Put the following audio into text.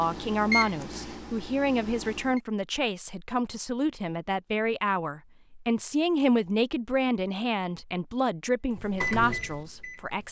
King Armanus, who hearing of his return from the chase had come to salute him at that very hour, and seeing him with naked brand in hand and blood dripping from his nostrils, for